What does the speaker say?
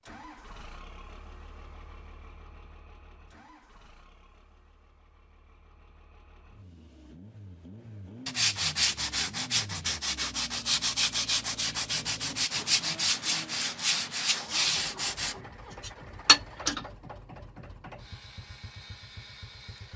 (no speech)